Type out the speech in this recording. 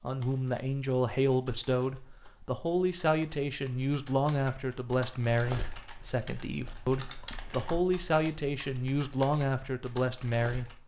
on whom the angel hail bestowed, the holy salutation used long after to blessed Mary, second Eve. The holy salutation used long after to blessed Mary,